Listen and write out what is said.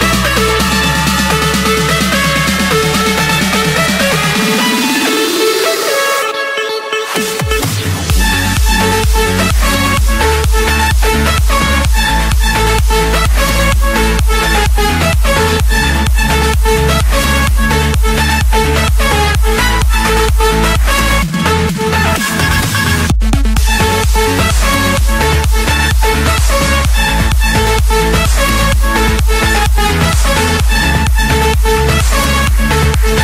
(no speech)